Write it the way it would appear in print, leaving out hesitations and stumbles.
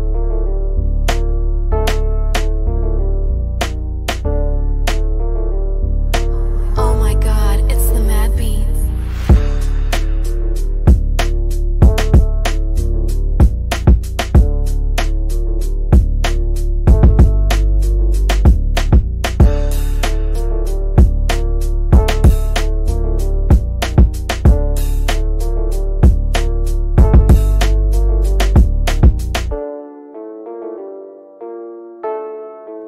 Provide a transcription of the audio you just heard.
(no speech)